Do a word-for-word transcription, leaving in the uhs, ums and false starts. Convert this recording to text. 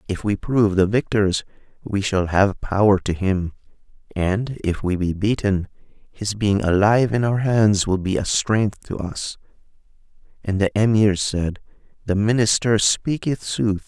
If we prove the victors, we shall have power to him. And if we be beaten, his being alive in our hands will be a strength to us. And the emir said, The minister speaketh sooth.